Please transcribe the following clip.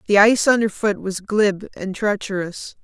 The ice underfoot was glib and treacherous.